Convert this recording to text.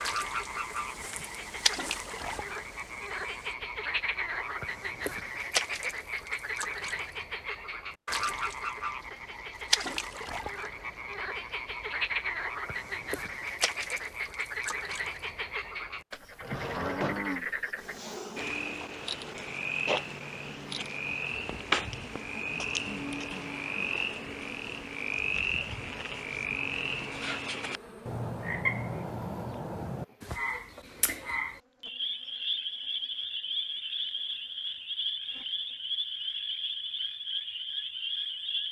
(no speech)